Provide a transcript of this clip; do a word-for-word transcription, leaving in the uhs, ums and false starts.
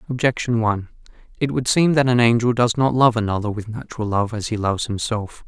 Objection one. It would seem that an angel does not love another with natural love as he loves himself.